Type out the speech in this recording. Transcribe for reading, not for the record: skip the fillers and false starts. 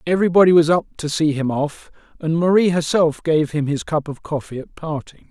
Everybody was up to see him off, and Marie herself gave him his cup of coffee at parting.